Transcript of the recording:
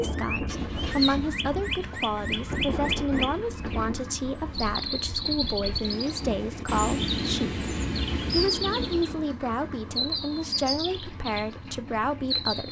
Scott, among his other good qualities, possessed an enormous quantity of that which schoolboys in these days call "cheek." He was not easily browbeaten, and was generally prepared to browbeat others.